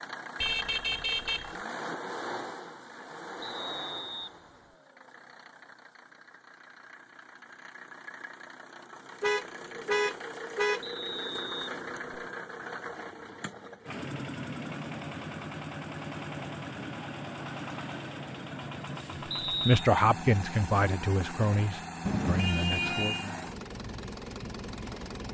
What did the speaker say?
Mr. Hopkins confided to his cronies during the next fortnight.